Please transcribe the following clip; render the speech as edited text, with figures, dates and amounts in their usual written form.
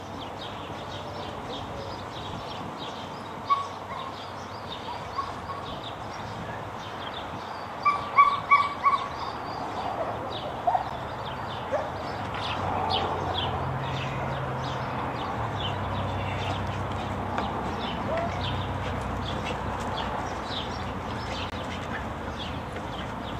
(no speech)